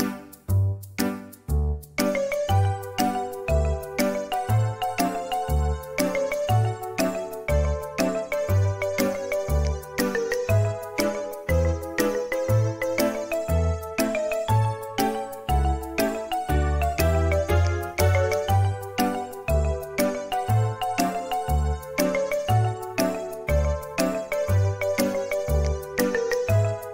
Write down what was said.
(no speech)